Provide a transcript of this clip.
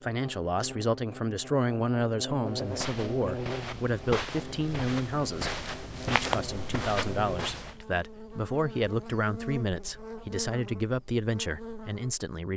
Financial loss resulting from destroying one another's homes in the Civil War would have built 15 million houses, each costing $2,000, that before he had looked around 3 minutes, he decided to give up the adventure and instantly